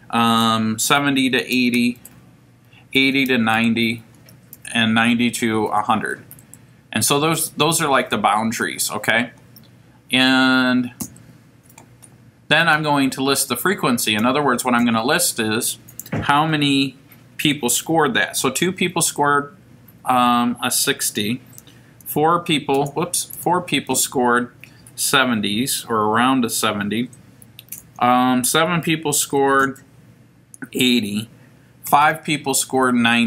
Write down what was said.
70 to 80, 80 to 90, and 90 to 100. And so those are like the boundaries, okay? And then I'm going to list the frequency. In other words, what I'm going to list is how many people scored that. So 2 people scored a 60. 4 people scored 70s, or around a 70. 7 people scored 80. 5 people scored 90.